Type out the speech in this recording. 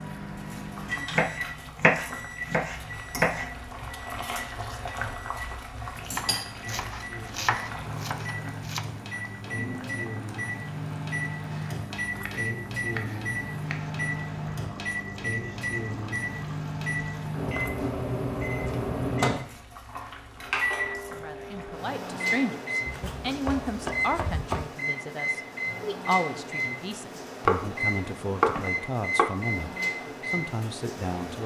Always treat him decent. He cannot afford to play cards for money. Sometimes sit down to